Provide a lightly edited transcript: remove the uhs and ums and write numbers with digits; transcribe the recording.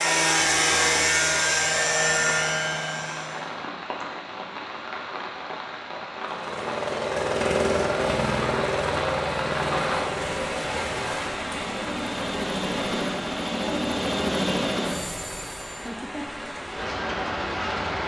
(no speech)